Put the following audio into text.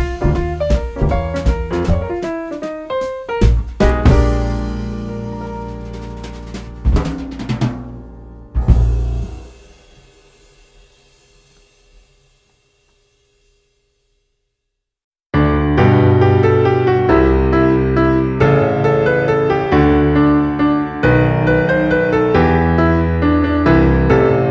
(no speech)